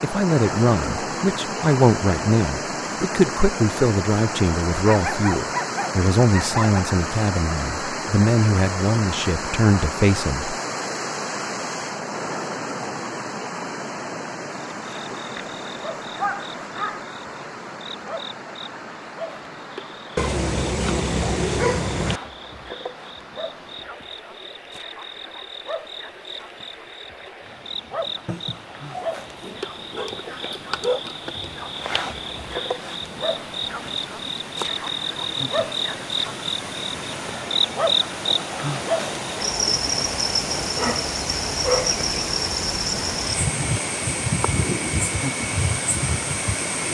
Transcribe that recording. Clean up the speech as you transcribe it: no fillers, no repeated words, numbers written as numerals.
If I let it run, which I won't right now, it could quickly fill the drive chamber with raw fuel. There was only silence in the cabin now. The men who had won the ship turned to face him.